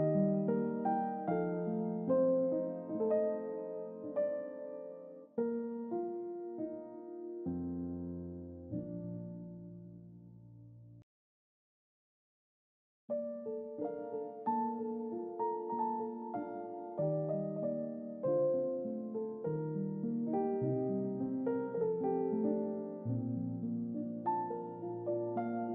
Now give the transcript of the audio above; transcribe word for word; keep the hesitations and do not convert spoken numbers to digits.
(no speech)